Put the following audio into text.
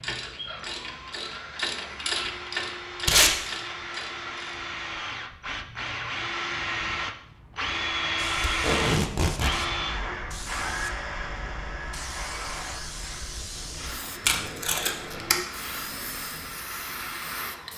(no speech)